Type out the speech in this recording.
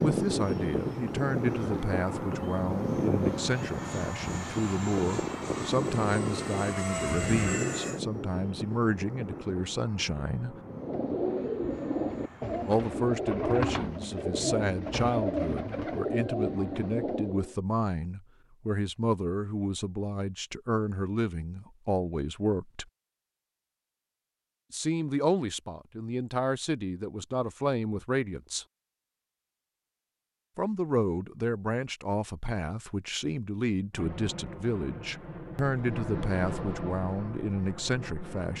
With this idea, he turned into the path which wound in an eccentric fashion through the moor, sometimes diving into ravines, sometimes emerging into clear sunshine. All the first impressions of his sad childhood were intimately connected with the mine, where his mother, who was obliged to earn her living, always worked. It seemed the only spot in the entire city that was not aflame with radiance. From the road there branched off a path which seemed to lead to a distant village, turned into the path which wound in an eccentric fashion